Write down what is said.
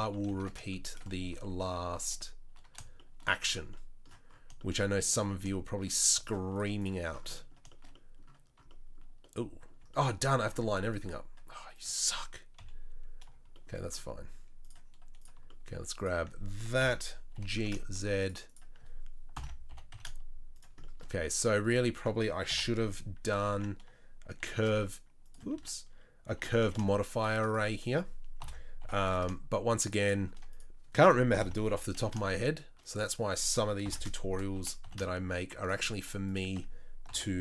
will repeat the last action, which I know some of you are probably screaming out. Ooh. Oh, darn, I have to line everything up. Oh, you suck. Okay, that's fine. Okay, let's grab that. GZ. Okay, so really probably I should have done a curve, oops, a curve modifier array here. But once again, can't remember how to do it off the top of my head. So that's why some of these tutorials that I make are actually for me to